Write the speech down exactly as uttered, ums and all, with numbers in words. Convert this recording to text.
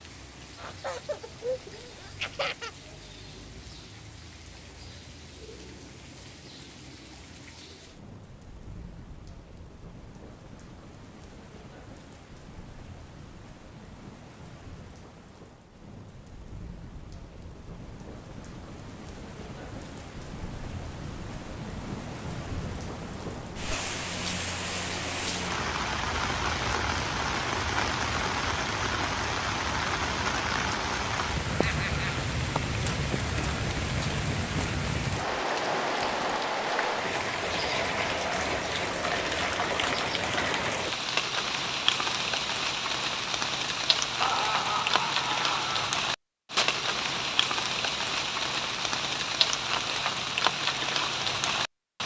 (no speech)